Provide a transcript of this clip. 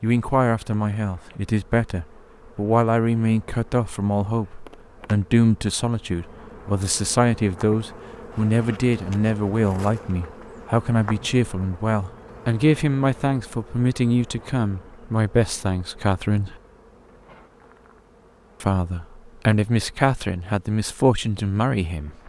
You inquire after my health. It is better, but while I remain cut off from all hope, and doomed to solitude, or the society of those who never did and never will like me, how can I be cheerful and well?" And give him my thanks for permitting you to come. "My best thanks, Catherine." Father. "And if Miss Catherine had the misfortune to marry him?"